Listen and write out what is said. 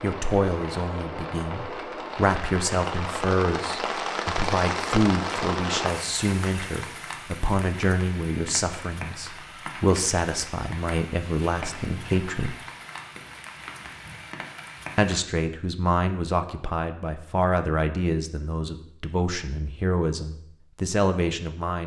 Your toil is only beginning. Wrap yourself in furs and provide food, for we shall soon enter upon a journey where your sufferings will satisfy my everlasting hatred. The magistrate, whose mind was occupied by far other ideas than those of devotion and heroism, this elevation of mind